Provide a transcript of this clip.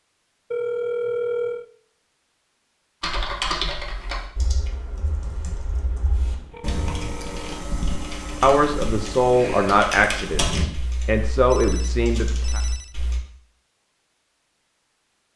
Powers of the soul are not accidents, and so it would seem that